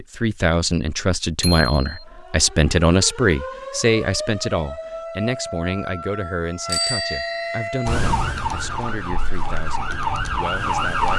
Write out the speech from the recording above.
3,000 entrusted to my honor. I spent it on a spree. Say I spent it all. And next morning I go to her and say, Katya, I've done well. I've squandered your 3,000. Well, is that right?